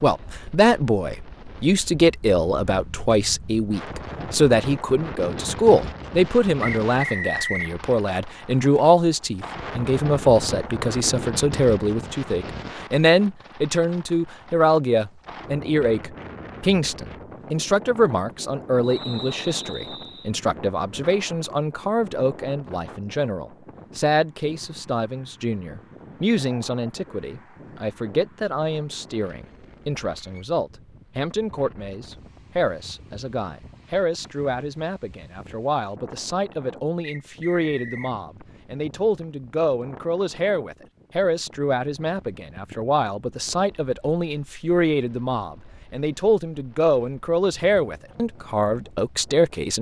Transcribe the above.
Well, that boy used to get ill about twice a week, so that he couldn't go to school. They put him under laughing gas one year, poor lad, and drew all his teeth and gave him a false set because he suffered so terribly with toothache. And then it turned to neuralgia and earache. Kingston. Instructive remarks on early English history. Instructive observations on carved oak and life in general. Sad case of Stuyvesant Jr. Musings on antiquity. I forget that I am steering. Interesting result. Hampton Court Maze. Harris as a guide. Harris drew out his map again after a while, but the sight of it only infuriated the mob, and they told him to go and curl his hair with it. Harris drew out his map again after a while, but the sight of it only infuriated the mob, and they told him to go and curl his hair with it. And carved oak staircase